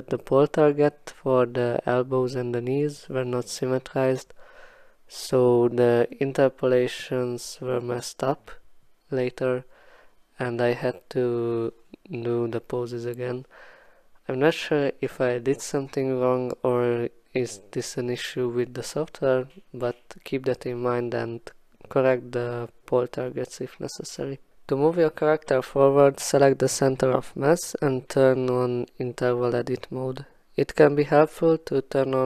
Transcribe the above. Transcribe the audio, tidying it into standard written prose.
The pull target for the elbows and the knees were not symmetrized, so the interpolations were messed up later and I had to do the poses again. I'm not sure if I did something wrong or is this an issue with the software, but keep that in mind and correct the pull targets if necessary. To move your character forward, select the center of mass and turn on interval edit mode. It can be helpful to turn on